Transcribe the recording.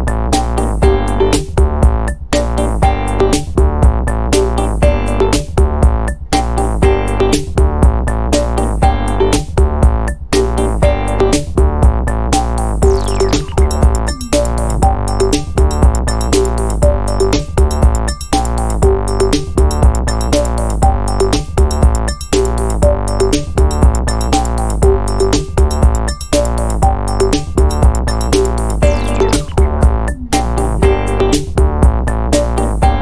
(no speech)